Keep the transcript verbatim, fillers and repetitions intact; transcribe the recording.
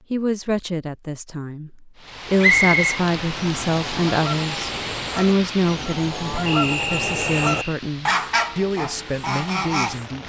He was wretched at this time, ill satisfied with himself and others, and was no fitting companion for Cecilia Burton. Cecilia spent many days in deep